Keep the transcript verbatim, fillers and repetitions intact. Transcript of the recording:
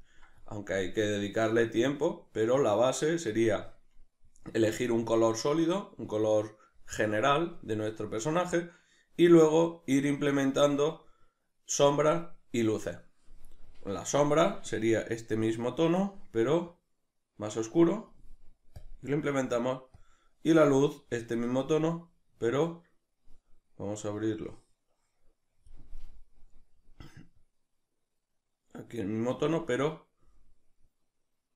aunque hay que dedicarle tiempo, pero la base sería elegir un color sólido, un color general de nuestro personaje, y luego ir implementando sombras y luces. La sombra sería este mismo tono, pero más oscuro, y lo implementamos, y la luz este mismo tono, pero vamos a abrirlo aquí el mismo tono, pero